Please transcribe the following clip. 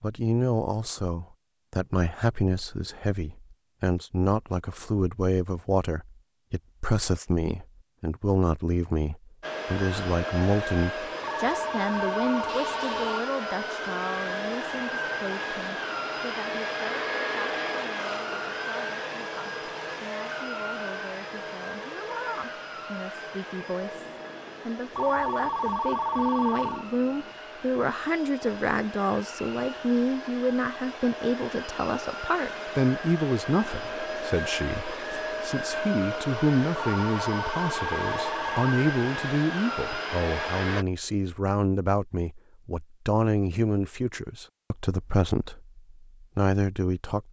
But ye know also that my happiness is heavy, and not like a fluid wave of water. It presseth me, and will not leave me, and is like molten. Just then the wind twisted the little Dutch doll and loosened his clothing, so that he floated across the air like a sawdusty hawk, and as he rolled over he said, "Mama!" in a squeaky voice. And before I left the big clean white room there were hundreds of rag dolls, so like me you would not have been able to tell us apart. Then evil is nothing, said she, since he to whom nothing is impossible is unable to do evil. Oh, how many seas round about me, what dawning human futures! Talk to the present. Neither do we talk